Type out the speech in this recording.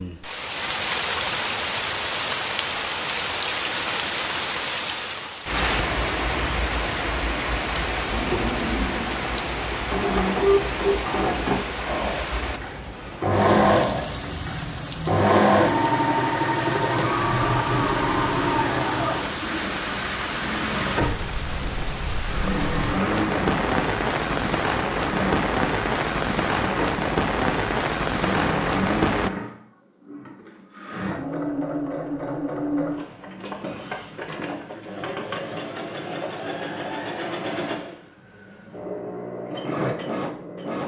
(no speech)